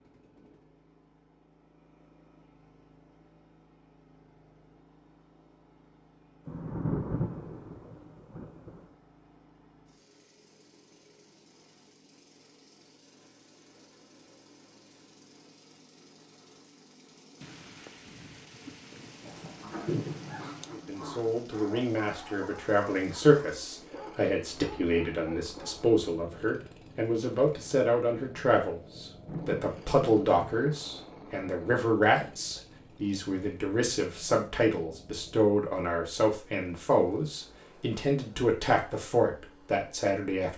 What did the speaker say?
Been sold to the ringmaster of a traveling circus. I had stipulated on this disposal of her, and was about to set out on her travels. That the Puddle Dockers and the River Rats, these were the derisive subtitles bestowed on our South End foes, intended to attack the fort that Saturday afternoon.